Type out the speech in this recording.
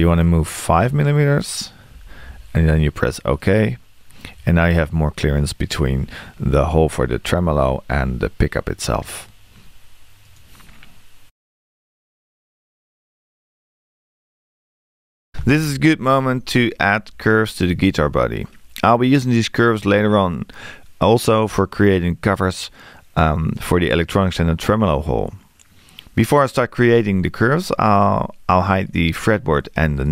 You want to move 5 millimeters, and then you press OK. And now you have more clearance between the hole for the tremolo and the pickup itself. This is a good moment to add curves to the guitar body. I'll be using these curves later on, also for creating covers for the electronics and the tremolo hole. Before I start creating the curves, I'll hide the fretboard and the